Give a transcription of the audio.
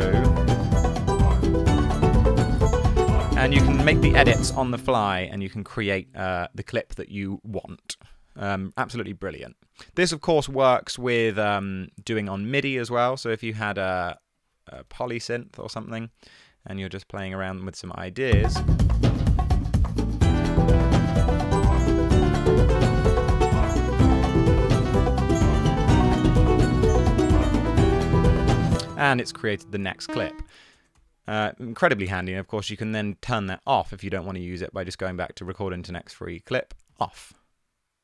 And you can make the edits on the fly, and you can create the clip that you want. Absolutely brilliant. This, of course, works with doing on MIDI as well. So if you had a polysynth or something, and you're just playing around with some ideas, and it's created the next clip. Incredibly handy, and of course you can then turn that off if you don't want to use it by just going back to record into next free clip, off.